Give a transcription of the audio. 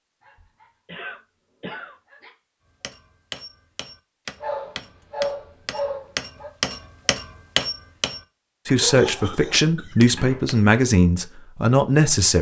Who search for fiction, newspapers and magazines are not necessarily